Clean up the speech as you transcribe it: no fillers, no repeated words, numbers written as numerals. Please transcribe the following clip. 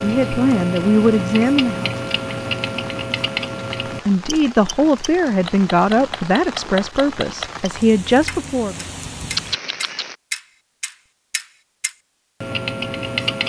We had planned that we would examine the house. Indeed, the whole affair had been got up for that express purpose, as he had just before